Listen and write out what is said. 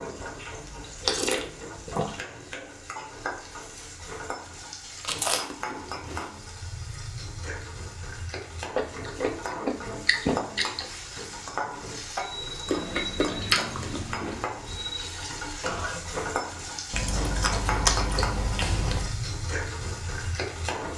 (no speech)